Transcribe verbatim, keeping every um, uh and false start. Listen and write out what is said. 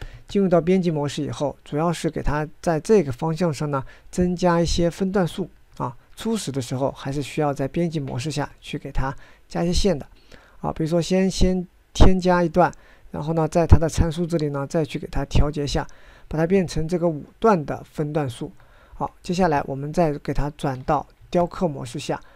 进入到编辑模式以后，主要是给它在这个方向上呢增加一些分段数啊。初始的时候还是需要在编辑模式下去给它加一些线的啊，比如说先先添加一段，然后呢在它的参数这里呢再去给它调节下，把它变成这个五段的分段数。好，接下来我们再给它转到雕刻模式下，